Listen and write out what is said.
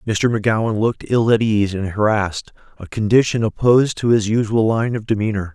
Mr. McGowan looked ill at ease and harassed, a condition opposed to his usual line of demeanor.